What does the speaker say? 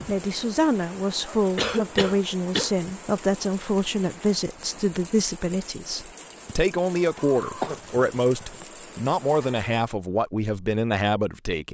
Lady Susanna was full of the original sin of that unfortunate visit to the Disabilities. Take only a quarter, or at most, not more than a half of what we have been in the habit of taking.